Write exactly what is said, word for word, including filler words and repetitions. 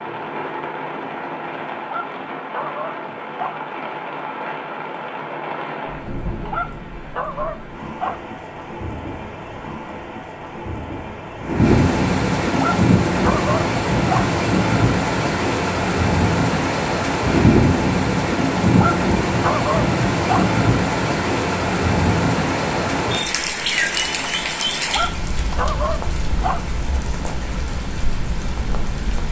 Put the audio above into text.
(no speech)